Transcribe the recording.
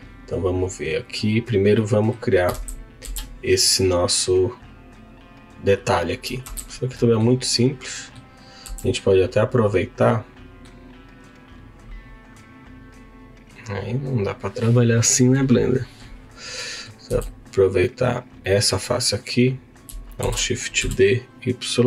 Então vamos ver aqui. Primeiro vamos criar esse nosso detalhe aqui. Isso aqui também é muito simples. A gente pode até aproveitar. Aí não dá para trabalhar assim, né, Blender? Aproveitar essa face aqui, dá um Shift D, Y,